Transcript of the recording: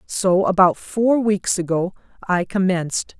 So about 4 weeks ago, I commenced